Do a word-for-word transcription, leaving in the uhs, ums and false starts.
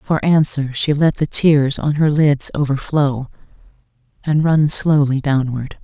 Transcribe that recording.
For answer, she let the tears on her lids overflow and run slowly downward.